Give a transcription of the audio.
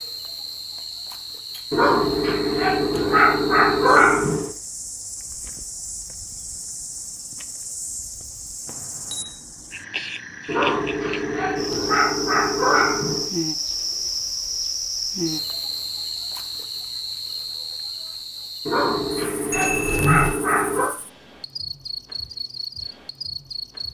(no speech)